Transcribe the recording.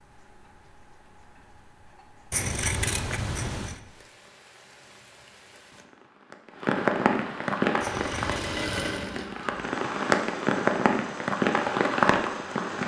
(no speech)